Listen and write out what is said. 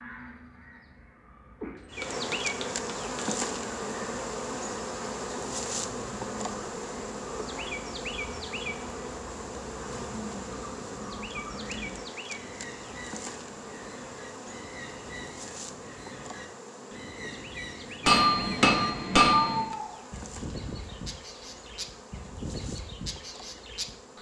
(no speech)